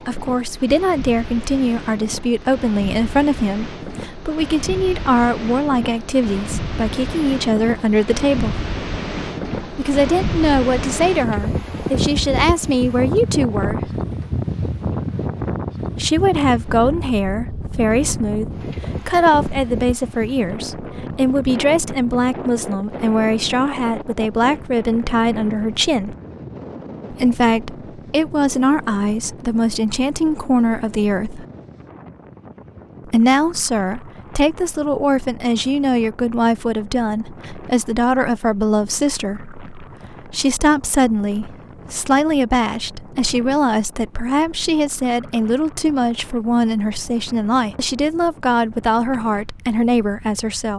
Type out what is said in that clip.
Of course, we did not dare continue our dispute openly in front of him, but we continued our warlike activities by kicking each other under the table. Because I didn't know what to say to her if she should ask me where you two were. She would have golden hair, very smooth, cut off at the base of her ears, and would be dressed in black muslin and wear a straw hat with a black ribbon tied under her chin. In fact, it was in our eyes the most enchanting corner of the earth. And now, sir, take this little orphan as you know your good wife would have done, as the daughter of her beloved sister. She stopped suddenly, slightly abashed, as she realized that perhaps she had said a little too much for one in her station in life. She did love God with all her heart and her neighbor as herself.